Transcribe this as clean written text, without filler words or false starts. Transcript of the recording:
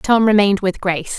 Tom remained with Grace.